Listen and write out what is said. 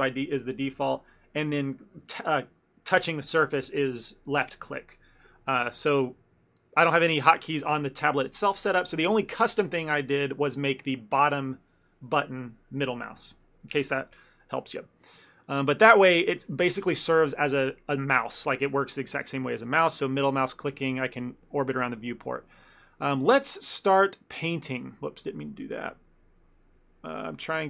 is the default, and then touching the surface is left click. So I don't have any hotkeys on the tablet itself set up, so the only custom thing I did was make the bottom button middle mouse, in case that helps you. But that way it basically serves as a mouse, like it works the exact same way as a mouse. So middle mouse clicking, I can orbit around the viewport. Let's start painting. Whoops, didn't mean to do that. I'm trying